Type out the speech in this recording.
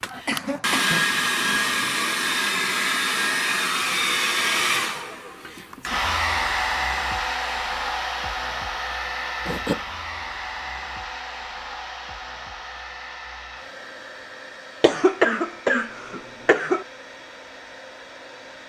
(no speech)